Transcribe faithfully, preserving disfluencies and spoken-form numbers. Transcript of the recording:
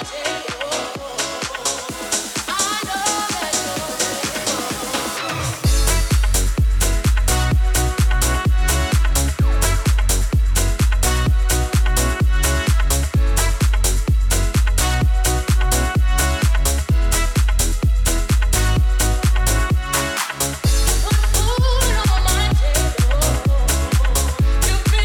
(no speech)